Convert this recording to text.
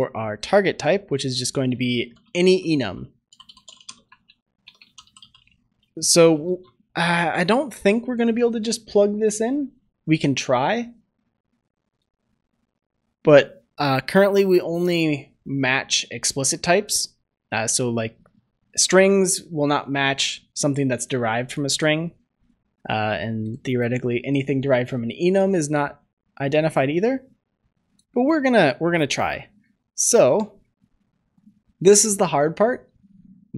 for our target type, which is just going to be any enum. So I don't think we're going to be able to just plug this in. We can try, but currently we only match explicit types. So like strings will not match something that's derived from a string, and theoretically anything derived from an enum is not identified either. But we're gonna try. So this is the hard part.